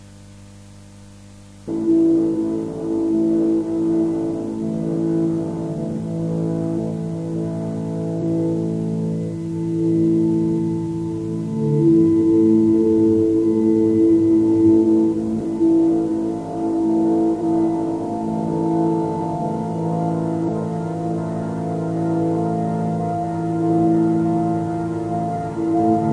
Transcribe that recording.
(no speech)